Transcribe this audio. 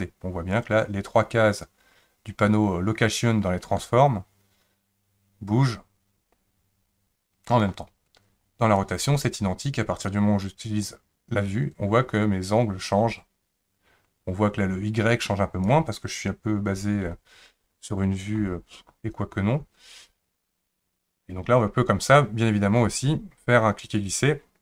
On voit bien que là, les 3 cases du panneau Location dans les transforms bougent en même temps. Dans la rotation, c'est identique. À partir du moment où j'utilise la vue, on voit que mes angles changent. On voit que là, le Y change un peu moins parce que je suis un peu basé sur une vue, et quoique non. Et donc là, on peut comme ça, bien évidemment aussi, faire un cliquer-glisser